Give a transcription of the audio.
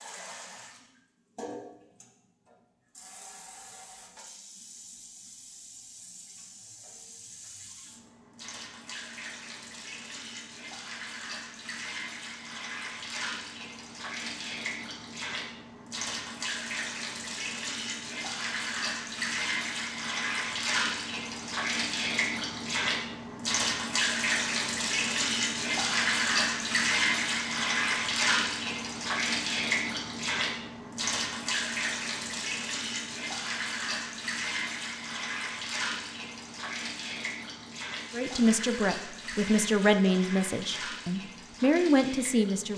To Mr. Brett with Mr. Redmayne's message. Mary went to see Mr.